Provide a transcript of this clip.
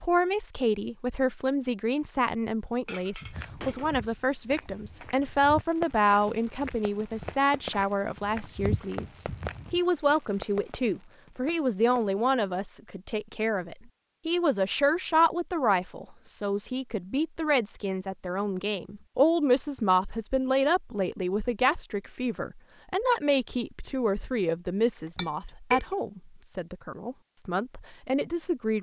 Poor Miss Katy, with her flimsy green satin and point lace, was one of the first victims, and fell from the bough in company with a sad shower of last year's leaves. He was welcome to it, too, for he was the only one of us could take care of it. He was a sure shot with the rifle, so's he could beat the redskins at their own game. Old Mrs. Moth has been laid up lately with a gastric fever, and that may keep 2 or 3 of the Misses Moth at home," said the Colonel, "this month, and it disagreed